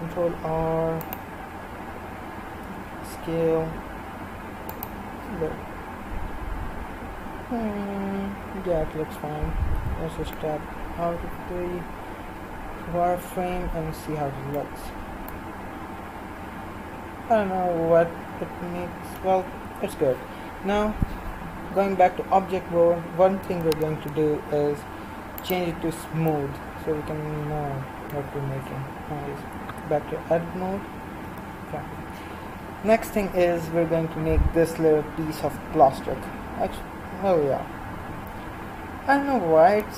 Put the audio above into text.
Control R, scale. Look. Yeah, it looks fine. Let's just step out of the wireframe and see how it looks. I don't know what it needs. Well, it's good. Now, going back to object mode, one thing we're going to do is change it to smooth so we can know what we're making. Back to edit mode. Okay. Next thing is we're going to make this little piece of plastic. Actually, oh yeah. I don't know why it's